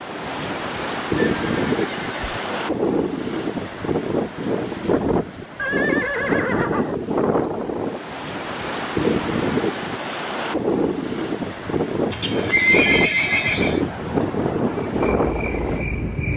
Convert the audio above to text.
(no speech)